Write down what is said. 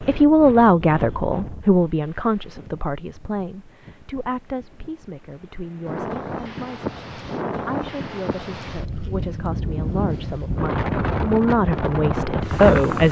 If you will allow Gathercole, who will be unconscious of the part he is playing, to act as peacemaker between your suit and my suit, I shall feel that his trip, which has cost me a large sum of money, will not have been wasted." "Oh, as